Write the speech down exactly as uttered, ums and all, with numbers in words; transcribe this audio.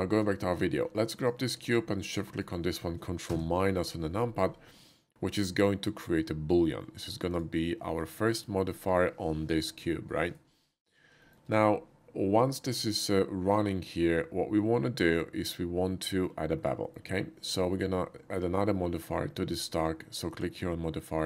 Now going back to our video, let's grab this cube and shift click on this one, control minus on the numpad, which is going to create a boolean. This is going to be our first modifier on this cube, right? Now, once this is uh, running here, what we want to do is we want to add a bevel, okay? So we're going to add another modifier to this stack. So click here on modifier